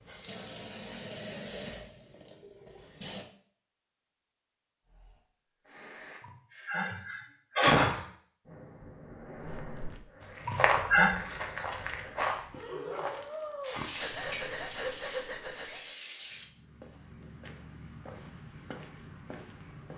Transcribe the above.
(no speech)